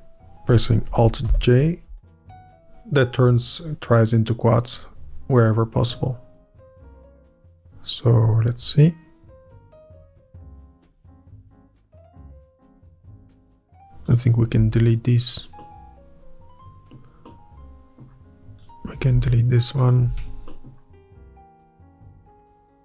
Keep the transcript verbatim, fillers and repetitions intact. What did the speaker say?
Pressing Alt J, that turns tries into quads wherever possible. So let's see. I think we can delete these. We can delete this one.